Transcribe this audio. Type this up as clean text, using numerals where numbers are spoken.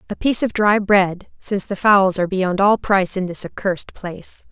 A piece of dry bread, since the fowls are beyond all price in this accursed place.